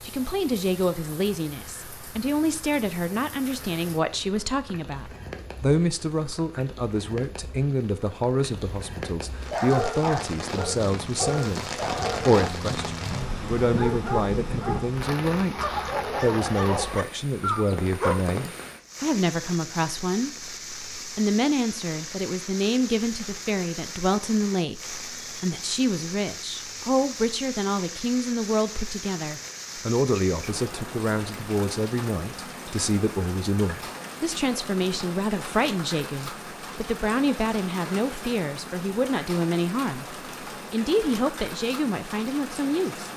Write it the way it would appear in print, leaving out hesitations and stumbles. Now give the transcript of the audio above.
She complained to Jago of his laziness, and he only stared at her, not understanding what she was talking about. Though Mr. Russell and others wrote to England of the horrors of the hospitals, the authorities themselves were silent, or if questioned, would only reply that everything was all right. There was no instruction that was worthy of the name. I have never come across one. And the men answered that it was the name given to the fairy that dwelt in the lake, and that she was rich. Oh, richer than all the kings in the world put together. An orderly officer took the rounds of the wards every night to see that all was in order. This transformation rather frightened Jago, but the brownie bade him have no fears, for he would not do him any harm. Indeed, he hoped that Jago might find him of some use.